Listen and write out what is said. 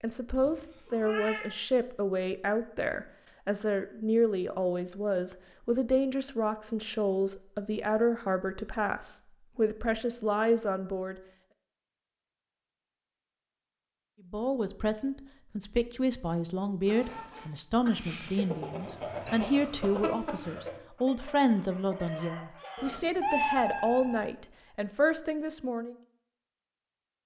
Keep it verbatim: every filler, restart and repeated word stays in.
And suppose there was a ship away out there, as there nearly always was, with the dangerous rocks and shoals of the outer harbour to pass, with precious lives on board. Ball was present, conspicuous by his long beard, an astonishment to the Indians, and here too were officers, old friends of Laudonnière. We stayed at the head all night, and first thing this morning